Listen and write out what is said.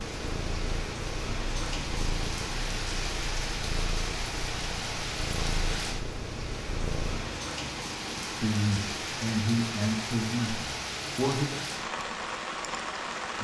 Vorsicht.